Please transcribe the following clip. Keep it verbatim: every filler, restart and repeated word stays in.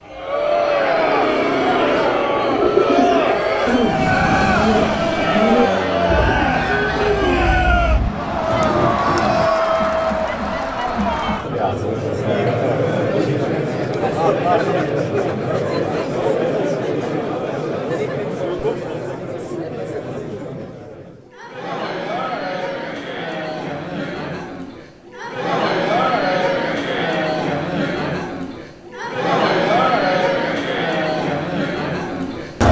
(no speech)